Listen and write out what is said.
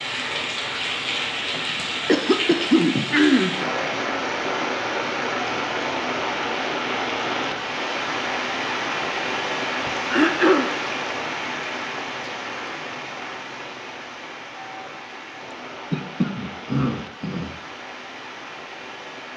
(no speech)